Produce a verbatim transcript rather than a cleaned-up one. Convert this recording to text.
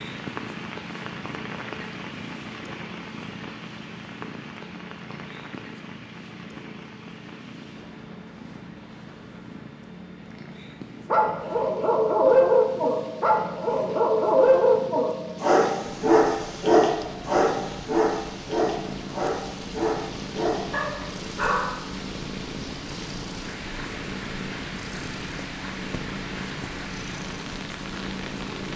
(no speech)